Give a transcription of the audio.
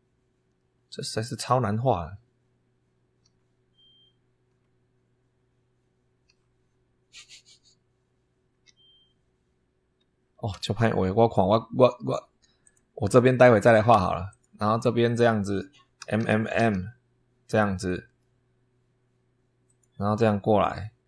这实在是超难画的。哦，就拍我看我这边待会再来画好了，然后这边这样子 MMM 这样子，然后这样过来，